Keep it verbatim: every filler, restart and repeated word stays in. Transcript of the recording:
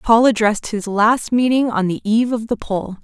Paul addressed his last meeting on the eve of the poll.